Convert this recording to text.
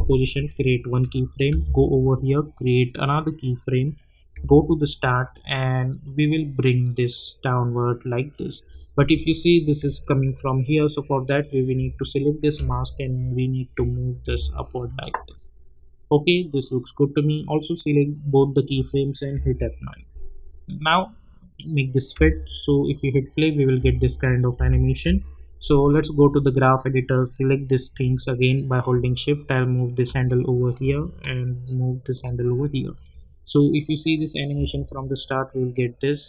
position, create one keyframe, go over here, create another keyframe, go to the start, and we will bring this downward like this. But if you see, this is coming from here, so for that we need to select this mask and we need to move this upward like this. Okay, this looks good to me. Also select both the keyframes and hit F9. Now make this fit. So if you hit play, we will get this kind of animation. So let's go to the graph editor, select these things again by holding shift. I'll move this handle over here and move this handle over here. So if you see this animation from the start, we will get this.